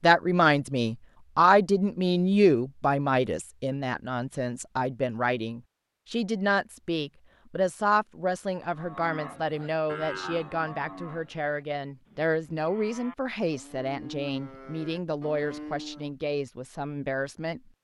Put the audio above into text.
that reminds me, I didn't mean you by Midas in that nonsense I'd been writing." She did not speak, but a soft rustling of her garments let him know that she had gone back to her chair again. "There is no reason for haste," said Aunt Jane, meeting the lawyer's questioning gaze with some embarrassment.